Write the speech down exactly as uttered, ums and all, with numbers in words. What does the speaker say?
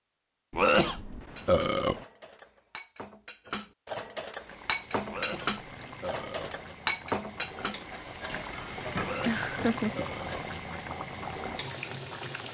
Uh.